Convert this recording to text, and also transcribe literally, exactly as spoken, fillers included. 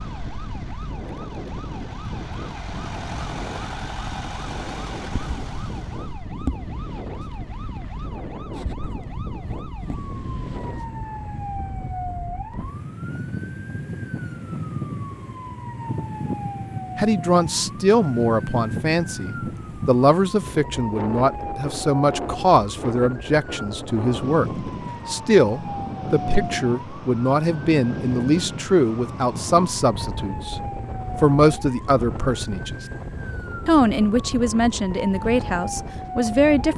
Had he drawn still more upon fancy, the lovers of fiction would not have so much cause for their objections to his work. Still, the picture would not have been in the least true without some substitutes for most of the other personages. The tone in which he was mentioned in The Great House was very different